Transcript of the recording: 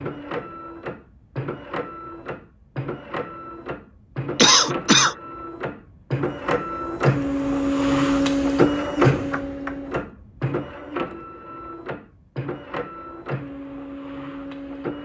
(no speech)